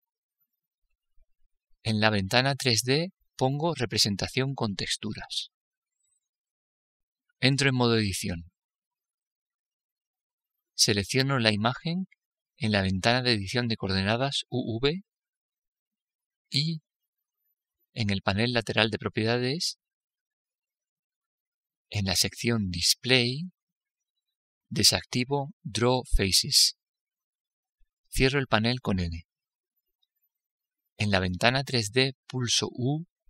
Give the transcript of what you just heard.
En la ventana 3D pongo representación con texturas. Entro en modo edición. Selecciono la imagen en la ventana de edición de coordenadas UV y en el panel lateral de propiedades, en la sección Display, desactivo Draw Faces. Cierro el panel con N. En la ventana 3D pulso U